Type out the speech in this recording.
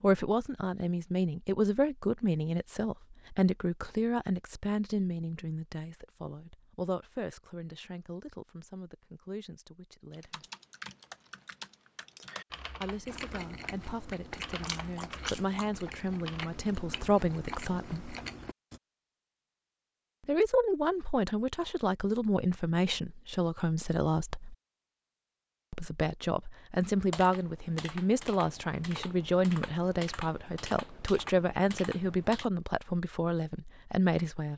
or if it wasn't Aunt Emmy's meaning, it was a very good meaning in itself, and it grew clearer and expanded in meaning during the days that followed, although at first Clorinda shrank a little from some of the conclusions to which it led her. I lit a cigar and puffed at it to steady my nerves, but my hands were trembling and my temples throbbing with excitement. "There is only one point on which I should like a little more information," Sherlock Holmes said at last. It was a bad job, and simply bargained with him that if he missed the last train he should rejoin him at Halliday's private hotel, to which Drebber answered that he would be back on the platform before 11, and made his way out.